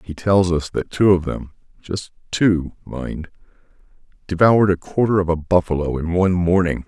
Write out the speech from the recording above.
He tells us that 2 of them, just 2, mind, devoured a quarter of a buffalo in one morning.